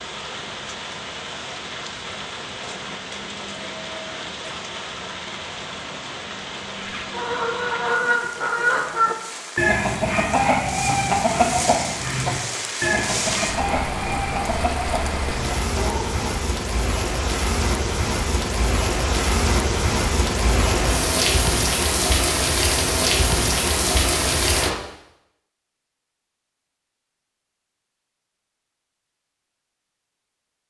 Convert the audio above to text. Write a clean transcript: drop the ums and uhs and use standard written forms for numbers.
(no speech)